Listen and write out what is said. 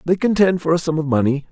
They contend for a sum of money